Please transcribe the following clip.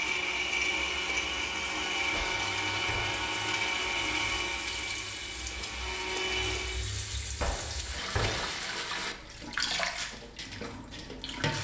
(no speech)